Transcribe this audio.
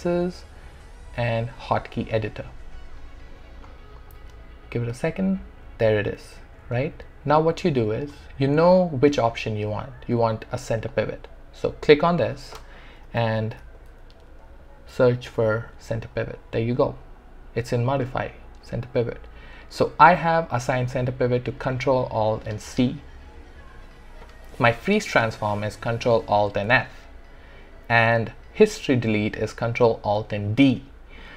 and hotkey editor. Give it a second. There it is, right? Now what you do is, you know which option you want. You want a center pivot. So click on this and search for center pivot. There you go. It's in modify, center pivot. So I have assigned center pivot to Control Alt and C. My freeze transform is Control Alt and F. And history delete is Control Alt and D.